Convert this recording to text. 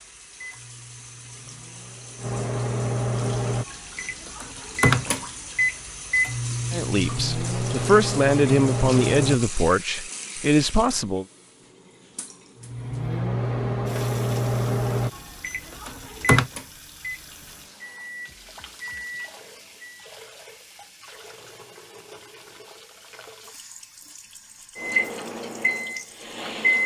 Leaps. The first landed him upon the edge of the porch. It is possible.